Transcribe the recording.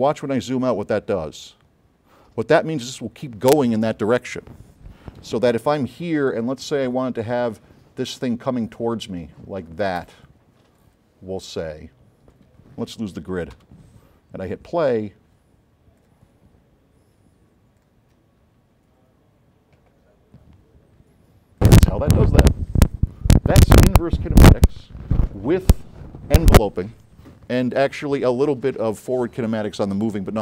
Watch when I zoom out what that does. What that means is this will keep going in that direction. So that if I'm here and let's say I wanted to have this thing coming towards me like that, we'll say, let's lose the grid. And I hit play. That's how that does that. That's inverse kinematics with enveloping and actually a little bit of forward kinematics on the moving, but not